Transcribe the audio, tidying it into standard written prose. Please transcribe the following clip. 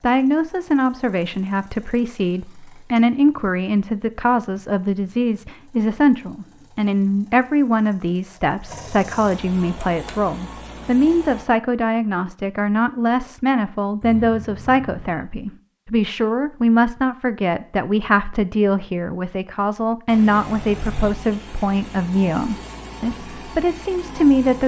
Diagnosis and observation have to precede, and an inquiry into the causes of the disease is essential, and in every one of these steps psychology may play its role. The means of psychodiagnostic are not less manifold than those of psychotherapy. To be sure, we must not forget that we have to deal here with a causal and not with a purposive point of view. But it seems to me that the